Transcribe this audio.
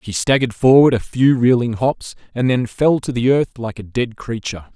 He staggered forward a few reeling hops and then fell to the earth like a dead creature.